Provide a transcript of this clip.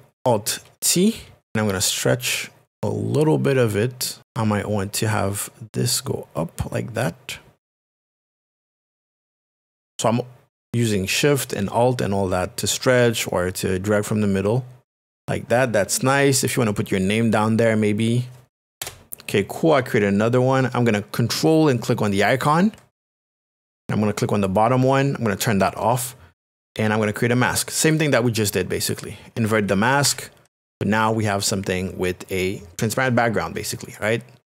Alt-T, and I'm going to stretch a little bit of it. I might want to have this go up like that. So I'm using Shift and Alt and all that to stretch or to drag from the middle like that. That's nice. If you want to put your name down there, maybe. Okay, cool. I create another one. I'm going to control and click on the icon. I'm going to click on the bottom one. I'm going to turn that off and I'm going to create a mask. Same thing that we just did, basically. Invert the mask. But now we have something with a transparent background, basically, right?